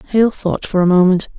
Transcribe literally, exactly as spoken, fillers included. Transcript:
Hale thought for a moment.